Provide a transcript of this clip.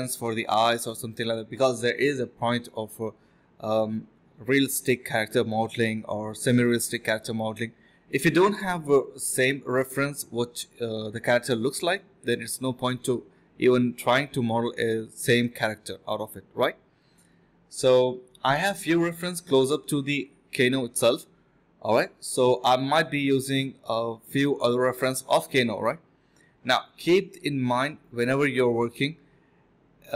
for the eyes or something like that, because there is a point of realistic character modeling or semi-realistic character modeling. If you don't have same reference what the character looks like, then it's no point to even trying to model a same character out of it, right? So I have few reference close up to the Kano itself. Alright, so I might be using a few other reference of Kano, right? Now keep in mind whenever you're working,